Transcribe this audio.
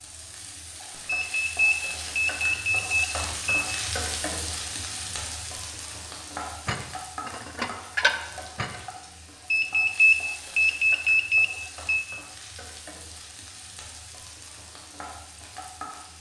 (no speech)